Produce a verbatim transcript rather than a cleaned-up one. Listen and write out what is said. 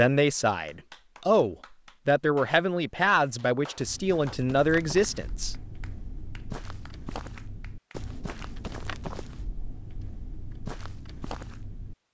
Then they sighed. Oh, that there were heavenly paths by which to steal into another existence.